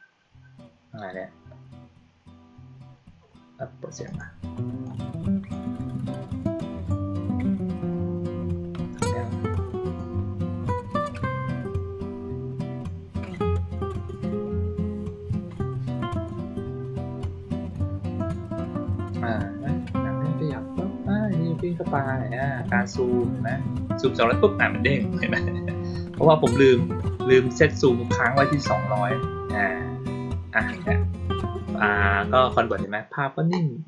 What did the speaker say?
อะไรเนี่ยเปิดเสียงมาหนังไม่ขยับปุ๊บนี่วิ่งเข้าไปการซูมนะซูม200ปุ๊บมันเด้งเห็นไหมเพราะว่าผมลืมเซตซูมค้างไว้ที่200ก็คอนเวิร์ตเห็นไหมภาพก็นิ่ง